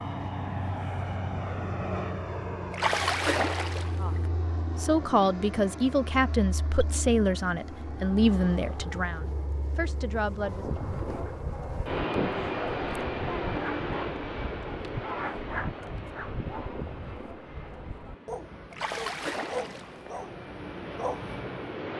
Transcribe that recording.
So called because evil captains put sailors on it and leave them there to drown. First to draw blood was...